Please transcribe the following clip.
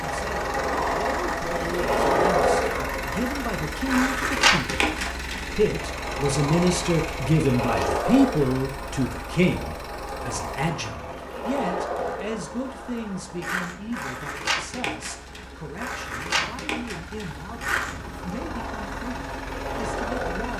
Given by the king to the people. Pitt was a minister given by the people to the king as an adjunct. Yet, as good things become evil by excess, correction, by being immoderate, may become frequent. As to make law